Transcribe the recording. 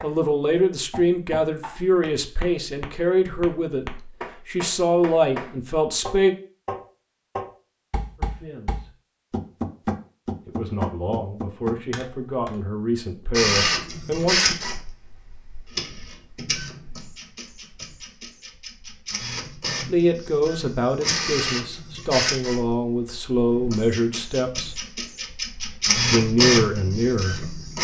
A little later the stream gathered furious pace and carried her with it. She saw light and felt space for fins. It was not long before she had forgotten her recent peril, and once it goes about its business, stalking along with slow, measured steps, getting nearer and nearer.